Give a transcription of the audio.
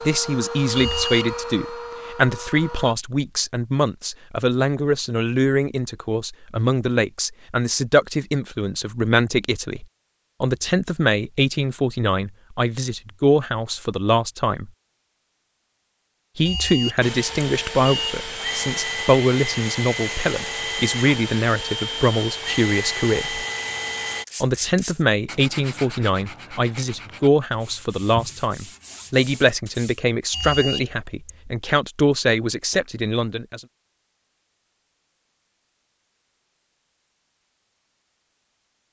This he was easily persuaded to do, and the 3 past weeks and months of a languorous and alluring intercourse among the lakes and the seductive influence of romantic Italy. On the 10th of May, 1849, I visited Gore House for the last time. He too had a distinguished biographer, since Bulwer Lytton's novel Pelham is really the narrative of Brummell's curious career. On the 10th of May, 1849, I visited Gore House for the last time. Lady Blessington became extravagantly happy, and Count d'Orsay was accepted in London as